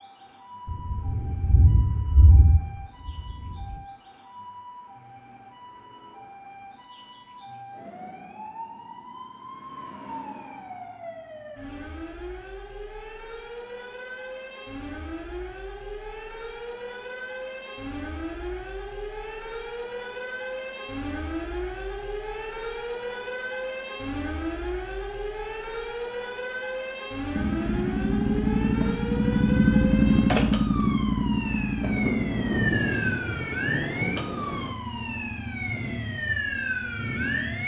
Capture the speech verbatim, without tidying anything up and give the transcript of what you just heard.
(no speech)